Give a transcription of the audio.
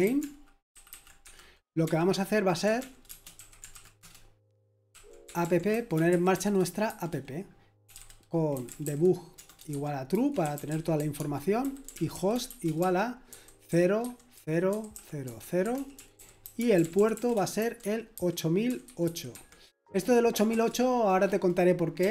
lo que vamos a hacer va a ser app, poner en marcha nuestra app con debug igual a true para tener toda la información y host igual a 0, 0, 0, 0 y el puerto va a ser el 8008. Esto del 8008 ahora te contaré por qué.